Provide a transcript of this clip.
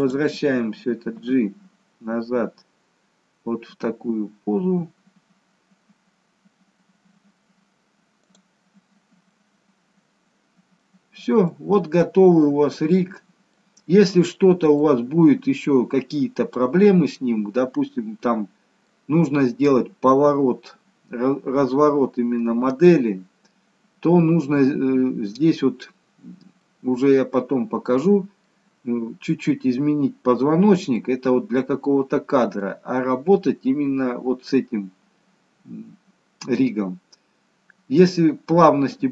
Возвращаем все это G назад вот в такую позу. Все, вот готовый у вас риг. Если что-то у вас будет еще какие-то проблемы с ним, допустим, там нужно сделать поворот, разворот именно модели, то нужно здесь вот, уже я потом покажу, чуть-чуть изменить позвоночник. Это вот для какого-то кадра, а работать именно вот с этим ригом. Если плавности